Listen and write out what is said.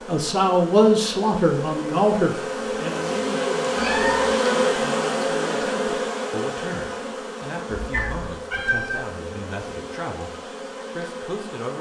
A sow was slaughtered on the altar. Will return, and after a few moments to test out his new method of travel, Chris coasted over